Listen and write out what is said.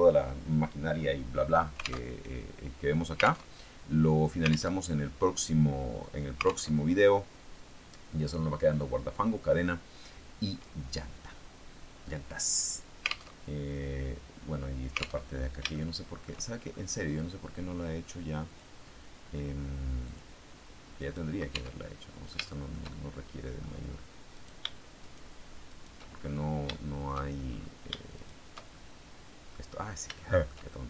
toda la maquinaria y bla bla que vemos acá. Lo finalizamos en el próximo video. Ya solo nos va quedando guardafango, cadena y llantas. Bueno, y esta parte de acá que yo no sé por qué, ¿sabe qué? En serio, yo no sé por qué no la he hecho ya. Ya tendría que haberla hecho. Vamos, esto no requiere de mayor, porque no hay esto. Sí, qué tonto.